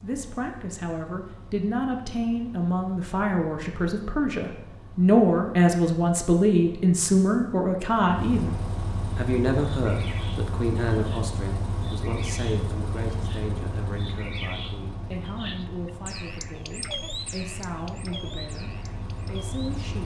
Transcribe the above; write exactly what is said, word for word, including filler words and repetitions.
This practice, however, did not obtain among the fire worshippers of Persia, nor, as was once believed, in Sumer or Akkad either. Have you never heard that Queen Anne of Austria was once saved from the greatest danger ever incurred by a queen? A hind will fight with a bull, a sow with a bear, a silly sheep